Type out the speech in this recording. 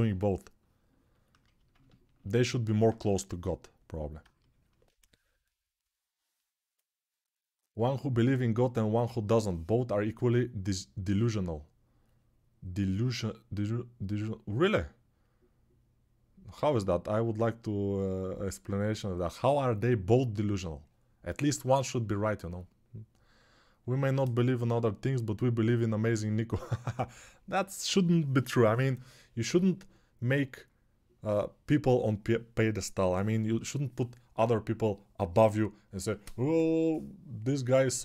doing both. They should be more close to God, probably. One who believes in God and one who doesn't. Both are equally delusional. Really? How is that? I would like to explanation of that. How are they both delusional? At least one should be right, you know. We may not believe in other things, but we believe in amazing Nico. That shouldn't be true. I mean, you shouldn't make people on pedestal. I mean, you shouldn't put other people above you and say, oh, this guy is